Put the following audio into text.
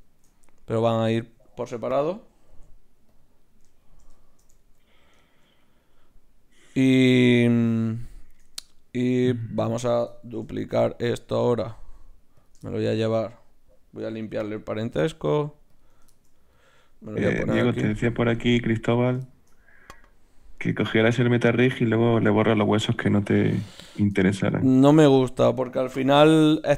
Pero van a ir por separado. Y vamos a duplicar esto ahora. Me lo voy a llevar. Voy a limpiarle el parentesco. Me lo voy a poner Diego, aquí. Te decía por aquí, Cristóbal, que cogieras el MetaRig y luego le borras los huesos que no te interesaran. No me gusta, porque al final